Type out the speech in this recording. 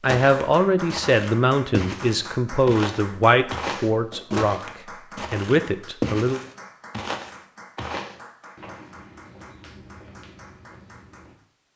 I have already said the mountain is composed of white quartz rock, and with it a little